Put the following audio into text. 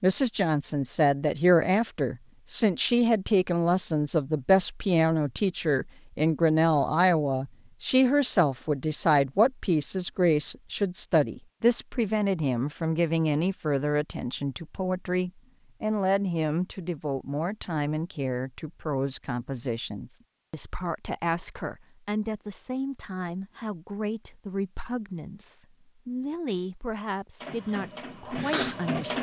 Mrs. Johnson said that hereafter, since she had taken lessons of the best piano teacher in Grinnell, Iowa, she herself would decide what pieces Grace should study. This prevented him from giving any further attention to poetry and led him to devote more time and care to prose compositions. His part to ask her, and at the same time how great the repugnance. Lily, perhaps, did not quite understand